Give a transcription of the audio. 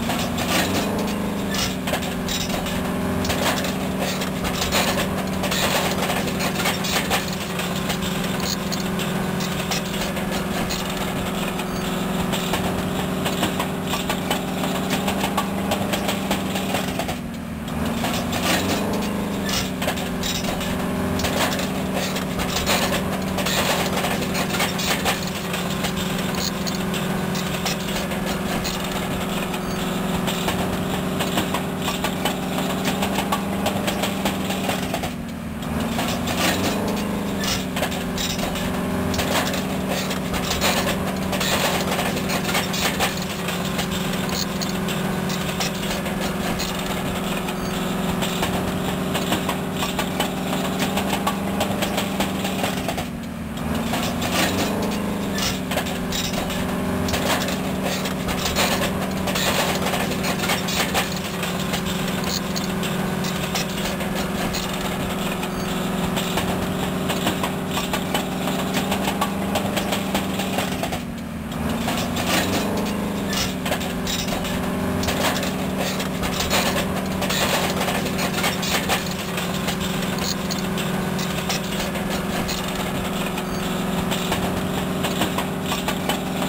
(no speech)